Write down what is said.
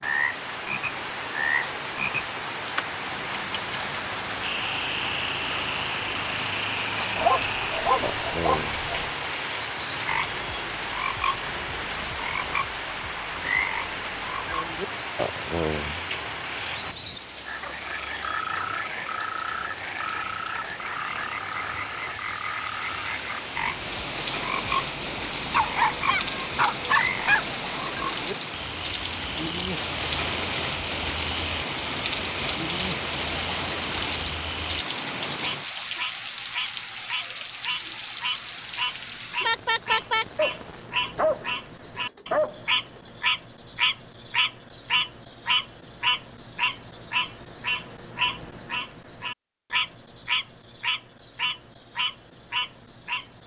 (no speech)